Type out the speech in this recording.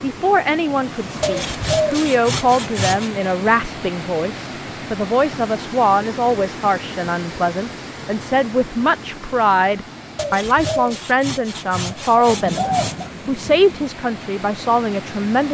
Before anyone could speak, Kuyo called to them in a rasping voice, for the voice of a swan is always harsh and unpleasant, and said with much pride, "My lifelong friend and chum, Carl Bender, who saved his country by solving a tremendous